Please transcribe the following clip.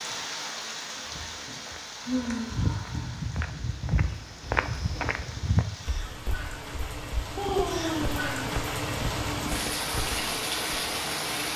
(no speech)